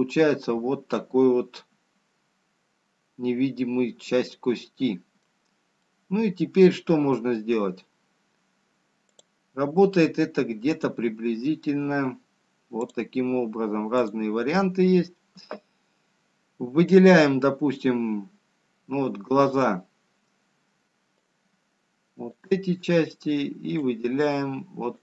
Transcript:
Получается вот такой вот невидимый часть кости. Ну и теперь что можно сделать? Работает это где-то приблизительно вот таким образом. Разные варианты есть. Выделяем, допустим, ну вот глаза. Вот эти части и выделяем вот